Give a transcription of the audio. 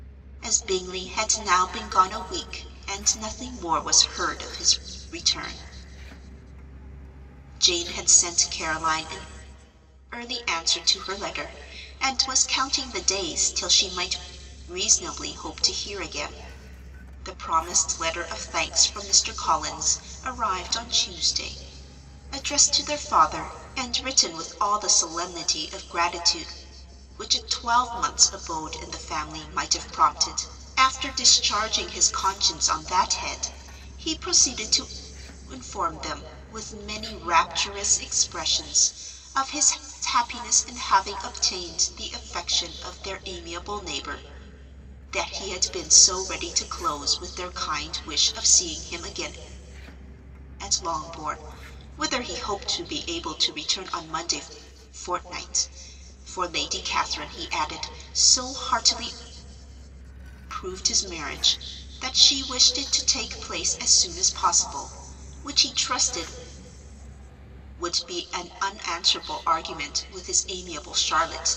As Bingley had now been gone a week, and nothing more was heard of his return, Jane had sent Caroline an early answer to her letter, and was counting the days till she might reasonably hope to hear again. The promised letter of thanks from Mr. Collins arrived on Tuesday, addressed to their father, and written with all the solemnity of gratitude which a 12 months' abode in the family might have prompted. After discharging his conscience on that head, he proceeded to inform them, with many rapturous expressions, of his happiness in having obtained the affection of their amiable neighbor, that he had been so ready to close with their kind wish of seeing him again at Longbourn, whither he hoped to be able to return on Monday fortnight. For Lady Catherine, he added, so heartily approved his marriage, that she wished it to take place as soon as possible, which he trusted would be an unanswerable argument with his amiable Charlotte,